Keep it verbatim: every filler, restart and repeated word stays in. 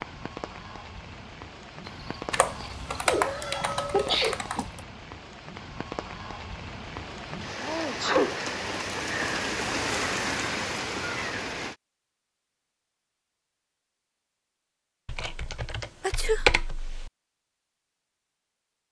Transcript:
Achoo.